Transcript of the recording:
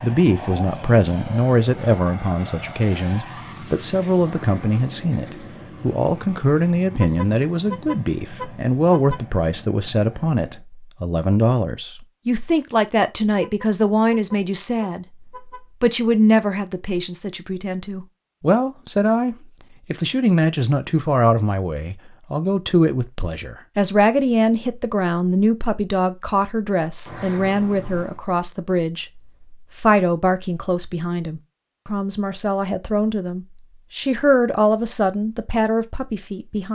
The beef was not present, nor is it ever upon such occasions, but several of the company had seen it, who all concurred in the opinion that it was a good beef, and well worth the price that was set upon it, $11. You think like that tonight because the wine has made you sad, but you would never have the patience that you pretend to. Well, said I, if the shooting match is not too far out of my way, I'll go to it with pleasure. As Raggedy Ann hit the ground, the new puppy dog caught her dress and ran with her across the bridge, Fido barking close behind him. Crumbs Marcella had thrown to them. She heard, all of a sudden, the patter of puppy feet behind